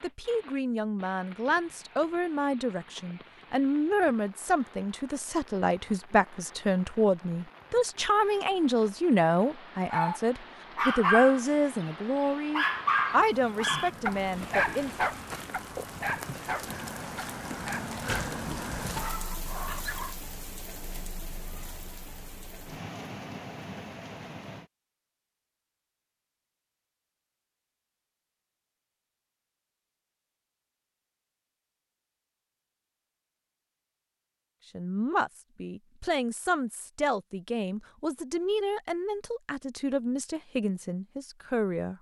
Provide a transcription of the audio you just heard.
The pea-green young man glanced over in my direction and murmured something to the satellite whose back was turned toward me. "Those charming angels, you know," I answered, "with the roses and the glory. I don't respect a man for must be playing some stealthy game," was the demeanor and mental attitude of Mr. Higginson, his courier.